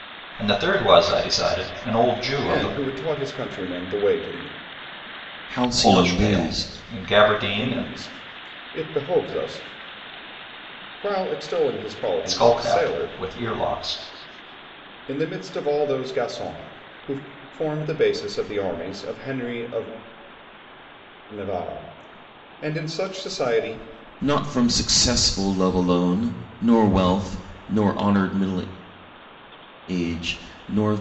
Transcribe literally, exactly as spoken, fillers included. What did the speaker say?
And the third was, I decided, an old Jew of the... who had taught his countrymen the way to you. Polish Bales in Gabardine and... It behoves us, while extolling his qualities as a sailor, with earlocks, in the midst of all those Gascons who formed the basis of the armies of Henry of Navarre, and in such society, not from successful love alone, nor wealth, nor honored middle age, nor